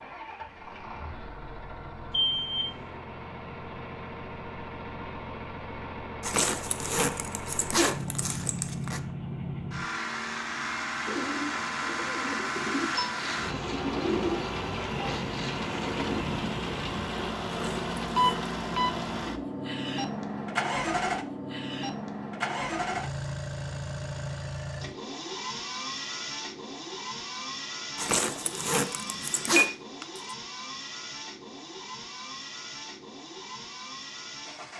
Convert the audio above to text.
(no speech)